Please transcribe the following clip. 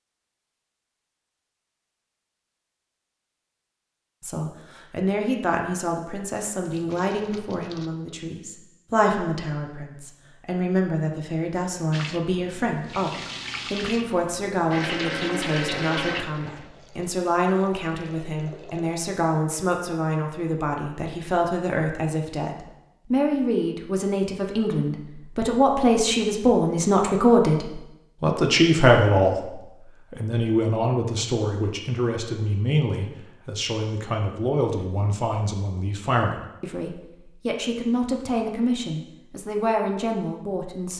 And there he thought he saw the Princess Sunbeam gliding before him among the trees. "Fly from the tower, Prince, and remember that the fairy Douceline will be your friend always." Then came forth Sir Gawain from the king's host and offered combat. And Sir Lionel encountered with him, and there Sir Gawain smote Sir Lionel through the body, that he fell to the earth as if dead. Mary Read was a native of England, but at what place she was born is not recorded. Let the chief have it all. And then he went on with the story, which interested me mainly as showing the kind of loyalty one finds among these firemen. Yet she could not obtain a commission, as they were in general bought and sold.